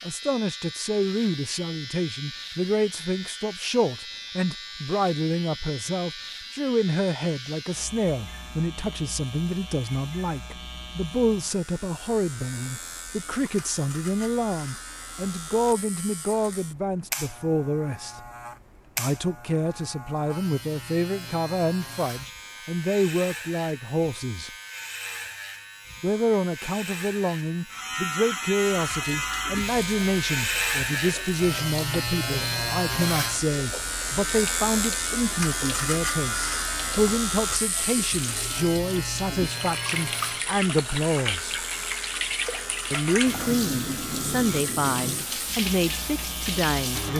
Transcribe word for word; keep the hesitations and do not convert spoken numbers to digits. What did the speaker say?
Astonished at so rude a salutation, the great Sphinx stopped short, and, bridling up herself, drew in her head like a snail when it touches something that it does not like. The bull set up a horrid baying, the cricket sounded an alarm, and Gog and Magog advanced before the rest. I took care to supply them with their favourite cover and fudge, and they worked like horses. Whether on account of the longing, the great curiosity, imagination, or the disposition of the people, I cannot say, but they found it infinitely to their taste. 'Twas intoxication, joy, satisfaction, and applause. The New Queen, Sunday five, and made fit to dine. The